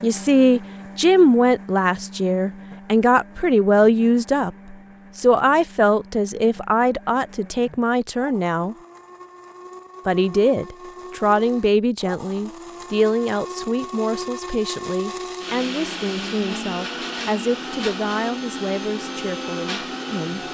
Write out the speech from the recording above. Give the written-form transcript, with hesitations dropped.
You see, Jim went last year and got pretty well used up, so I felt as if I'd ought to take my turn now. But he did, trotting Baby gently, dealing out sweet morsels patiently, and whistling to himself as if to beguile his labours cheerfully.